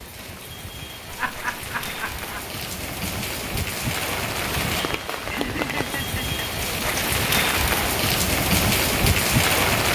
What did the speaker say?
(no speech)